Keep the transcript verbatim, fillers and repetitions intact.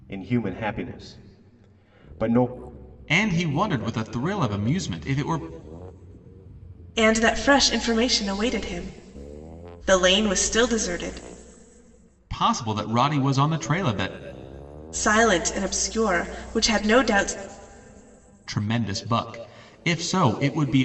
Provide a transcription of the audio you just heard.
in human happiness. But no... And he wondered with a thrill of amusement if it were... And that fresh information awaited him. The lane was still deserted. Possible that Roddy was on the trail of that... silent and obscure, which had no doubt... tremendous buck. If so, it would be